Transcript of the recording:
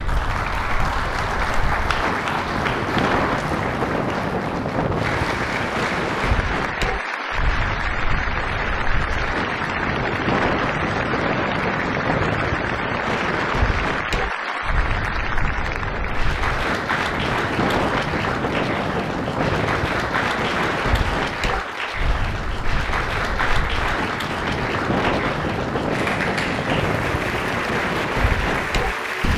(no speech)